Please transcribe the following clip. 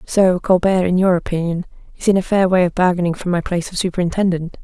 So, Colbert, in your opinion, is in a fair way of bargaining for my place of superintendent?